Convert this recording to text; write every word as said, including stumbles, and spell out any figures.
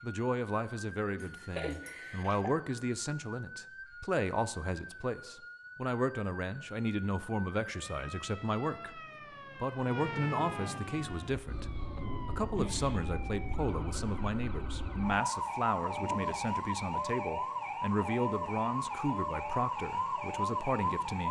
The joy of life is a very good thing, and while work is the essential in it, play also has its place. When I worked on a ranch, I needed no form of exercise except my work. But when I worked in an office, the case was different. A couple of summers I played polo with some of my neighbors. A mass of flowers, which made a centerpiece on the table, and revealed a bronze cougar by Proctor, which was a parting gift to me.